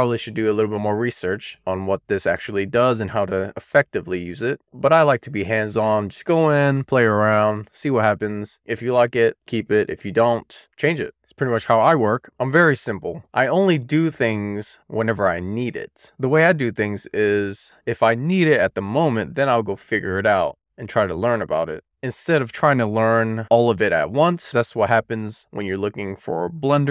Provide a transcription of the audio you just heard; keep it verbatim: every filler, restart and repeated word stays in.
Probably should do a little bit more research on what this actually does and how to effectively use it. But I like to be hands-on. Just go in, play around, see what happens. If you like it, keep it. If you don't, change it. It's pretty much how I work. I'm very simple. I only do things whenever I need it. The way I do things is if I need it at the moment, then I'll go figure it out and try to learn about it. Instead of trying to learn all of it at once. That's what happens when you're looking for Blender.